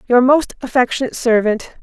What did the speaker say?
Your most affectionate servant,